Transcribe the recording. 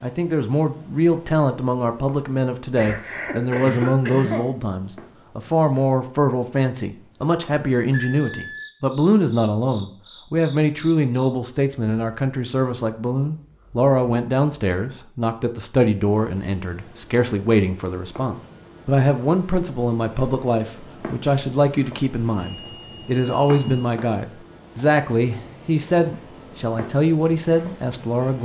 I think there's more real talent among our public men of today than there was among those of old times. A far more fertile fancy, a much happier ingenuity. But Balloon is not alone. We have many truly noble statesmen in our country's service like Balloon. Laura went downstairs, knocked at the study door, and entered, scarcely waiting for the response. But I have one principle in my public life which I should like you to keep in mind. It has always been my guide. Exactly. He said... Shall I tell you what he said? Asked Laura.